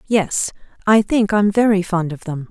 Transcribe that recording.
Yes, I think I'm very fond of them.